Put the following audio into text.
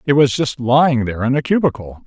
It was just lying there in a cubicle.